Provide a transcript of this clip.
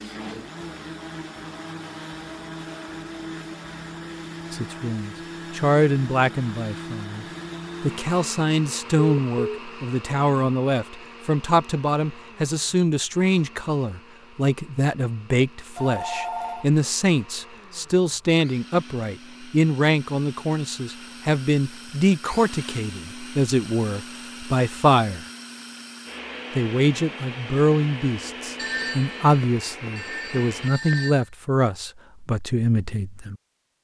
Its ruins, charred and blackened by fire. The calcined stonework of the tower on the left, from top to bottom, has assumed a strange color, like that of baked flesh, and the saints, still standing upright in rank on the cornices, have been decorticated, as it were, by fire. They wage it like burrowing beasts, and obviously there was nothing left for us but to imitate them.